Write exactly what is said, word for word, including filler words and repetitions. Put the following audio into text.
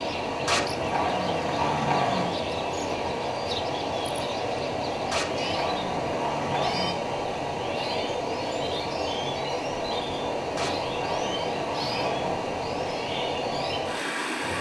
(no speech)